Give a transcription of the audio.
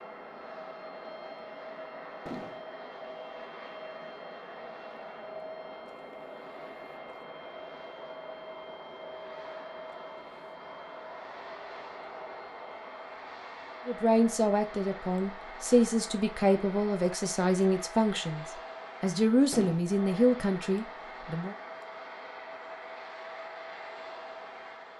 The brain so acted upon ceases to be capable of exercising its functions. As Jerusalem is in the hill country, the more